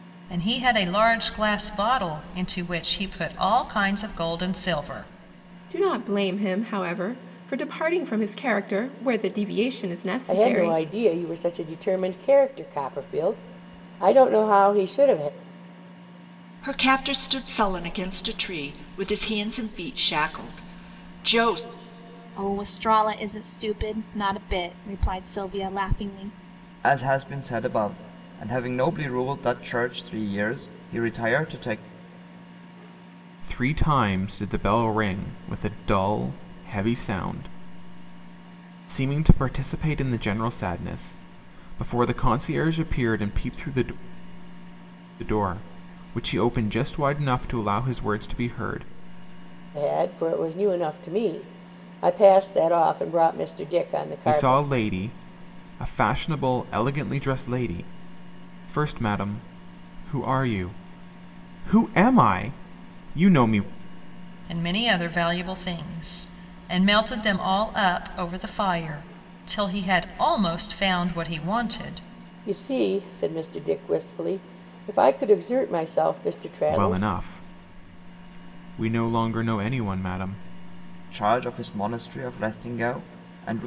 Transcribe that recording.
and he had a large glass bottle into which he put all kinds of gold and silver. Do not blame him, however, for departing from his character where the deviation is necessary. I had no idea you were such a determined character, Copperfield. I don't know how he should have. Her captor stood sullen against a tree, with his hands and feet shackled. Joe... Oh, Estralla isn't stupid, not a bit, replied Sylvia laughingly. As has been said above, and having nobly ruled that church 3 years, he retired to take... 3 times did the bell ring with a dull, heavy sound, seeming to participate in the general sadness, before the concierge appeared and peeped through the door, which he opened just wide enough to allow his words to be heard. For it was new enough to me. I passed that off and brought Mr. Dick on the carpet. He saw a lady, a fashionable, elegantly dressed lady. First, madam, who are you? Who am I? You know me. And many other valuable things, and melted them all up over the fire, till he had almost found what he wanted. You see, said Mr. Dick wistfully, if I could exert myself, Mr. Traddles... Well enough. We no longer know anyone, madam. Charge of his monastery of Restingau, and